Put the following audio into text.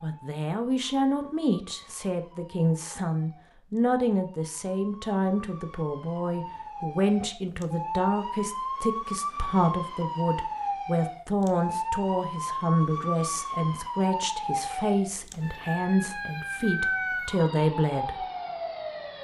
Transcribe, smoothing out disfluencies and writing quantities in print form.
"But there we shall not meet," said the king's son, nodding at the same time to the poor boy, who went into the darkest, thickest part of the wood, where thorns tore his humble dress and scratched his face and hands and feet till they bled.